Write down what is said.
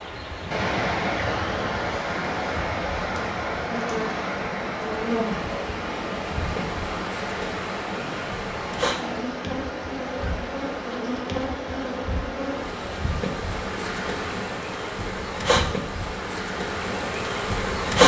(no speech)